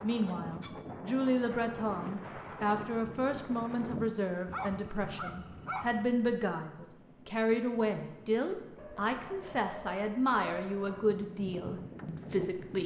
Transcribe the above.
Meanwhile, Julie Le Breton, after a first moment of reserve and depression, had been beguiled, carried away. "Dill, I confess I admire you a good deal, physically